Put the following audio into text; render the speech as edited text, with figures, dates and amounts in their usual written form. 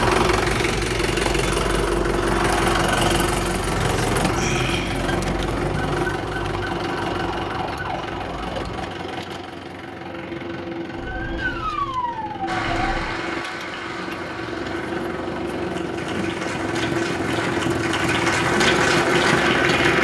(no speech)